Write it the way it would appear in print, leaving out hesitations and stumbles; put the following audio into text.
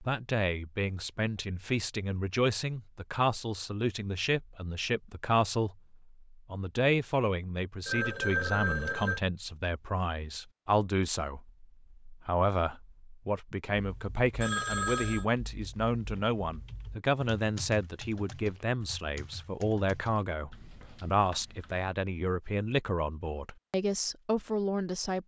That day being spent in feasting and rejoicing, the castle saluting the ship, and the ship the castle, on the day following they proceeded to examine the contents of their prize. I'll do so. However, what became of Kopeikin, and whither he went, is known to no one. The governor then said that he would give them slaves for all their cargo, and asked if they had any European liquor on board. Aegas, O forlorn disciple,